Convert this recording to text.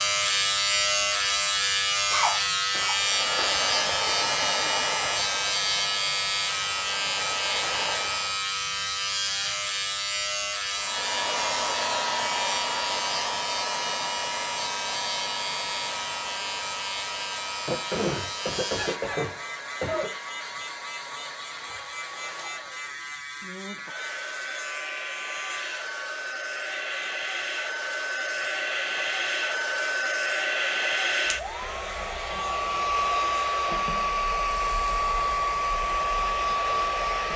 (no speech)